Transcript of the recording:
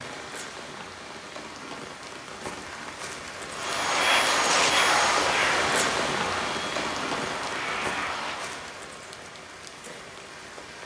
(no speech)